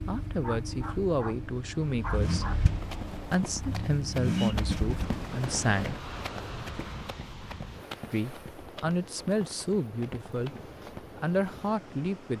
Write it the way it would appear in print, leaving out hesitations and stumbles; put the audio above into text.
Afterwards, he flew away to a shoemaker's and set himself on his roof and sang. And it smelled so beautiful, and her heart leaped with